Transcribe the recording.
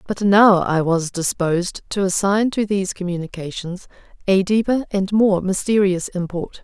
But now I was disposed to assign to these communications a deeper and more mysterious import.